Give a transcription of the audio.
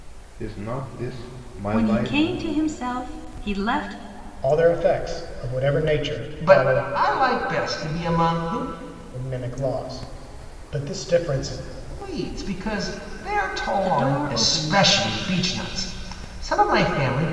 Is not this my life? When he came to himself, he left all their effects of whatever nature. But I like best to be among who? Would mimic laws. But this difference... Weeds, because they're tall, especially beech nuts. Some of my family